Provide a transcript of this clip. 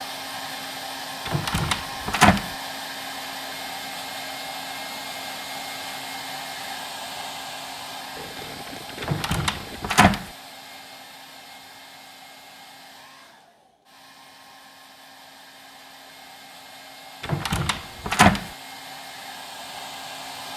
(no speech)